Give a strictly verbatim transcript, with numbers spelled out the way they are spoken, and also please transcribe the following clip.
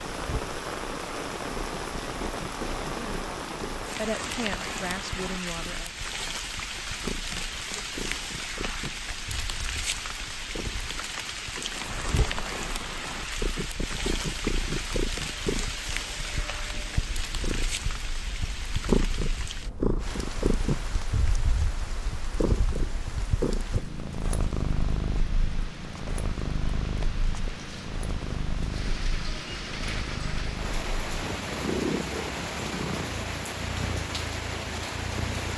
Cadet camp, grass, wood, and water.